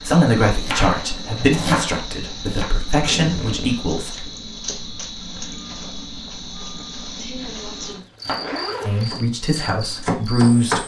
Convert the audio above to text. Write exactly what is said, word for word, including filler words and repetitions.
Some in the graphic chart have been constructed with a perfection which equals Cain reached his house, bruised,